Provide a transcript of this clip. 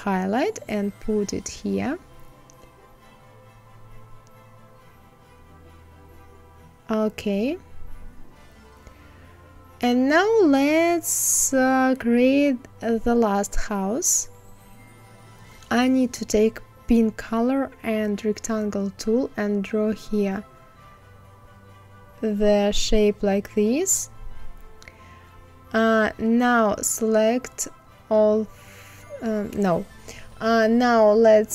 highlight and put it here. Okay. And now let's create the last house. I need to take pink color and rectangle tool and draw here the shape like this. Now select all now let's